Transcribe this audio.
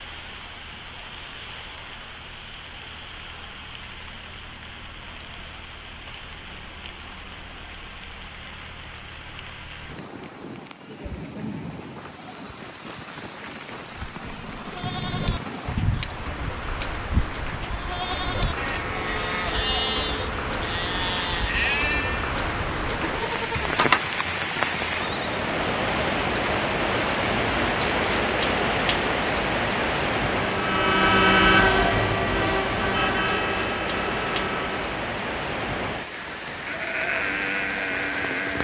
(no speech)